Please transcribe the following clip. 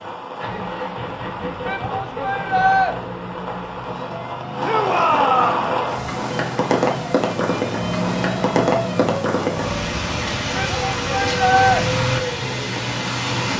(no speech)